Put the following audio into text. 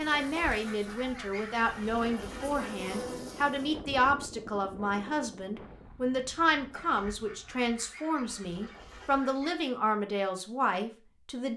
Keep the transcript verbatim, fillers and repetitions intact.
Can I marry midwinter without knowing beforehand how to meet the obstacle of my husband when the time comes which transforms me from the living Armadale's wife to the